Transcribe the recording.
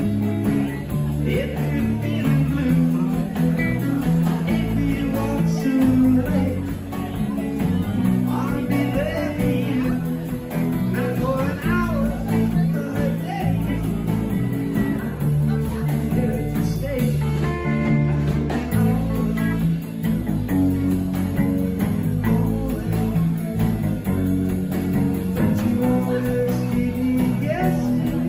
(no speech)